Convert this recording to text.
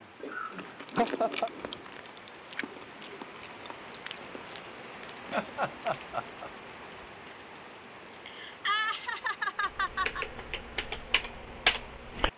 (no speech)